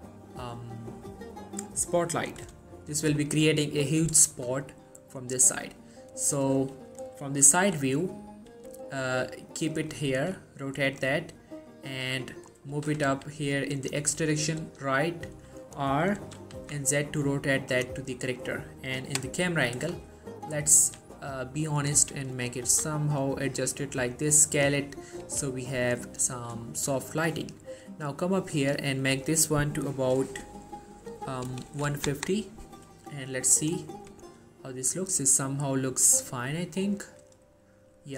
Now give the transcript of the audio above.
spotlight. This will be creating a huge spot from this side. So from the side view, keep it here, rotate that and move it up here in the X direction, right, R and Z to rotate that to the character. And in the camera angle, let's be honest and make it somehow adjust it like this, scale it so we have some soft lighting. Now come up here and make this one to about 150, and let's see how this looks. It somehow looks fine, I think. Yeah,